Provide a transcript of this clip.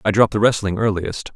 I dropped the wrestling earliest.